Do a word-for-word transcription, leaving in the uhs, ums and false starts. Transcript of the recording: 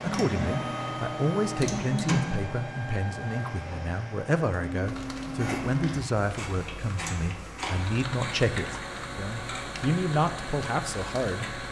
Accordingly, I always take plenty of paper and pens and ink with me now wherever I go, so that when the desire for work comes to me, I need not check it. Yeah. You need not to pull half so hard.